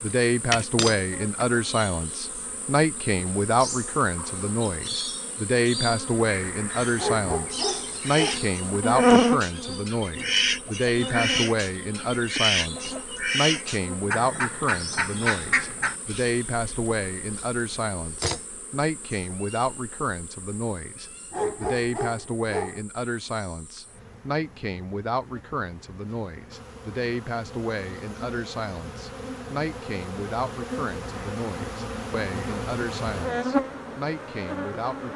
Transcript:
The day passed away in utter silence. Night came without recurrence of the noise. The day passed away in utter silence. Night came without recurrence of the noise. The day passed away in utter silence. Night came without recurrence of the noise. The day passed away in utter silence. Night came without recurrence of the noise. The day passed away in utter silence. Night came without recurrence of the noise. The day passed away in utter silence. Night came without recurrence of the noise. Way in utter silence. Night came without